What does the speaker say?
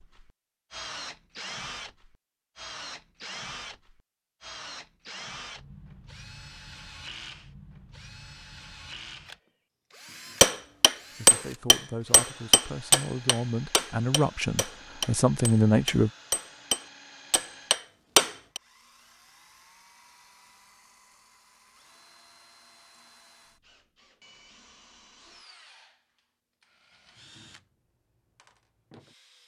As if they thought those articles of personal adornment and eruption are something in the nature of